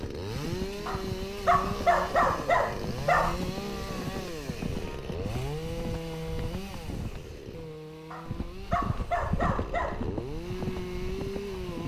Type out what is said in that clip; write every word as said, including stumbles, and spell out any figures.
(no speech)